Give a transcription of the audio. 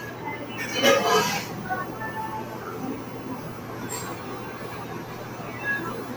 (no speech)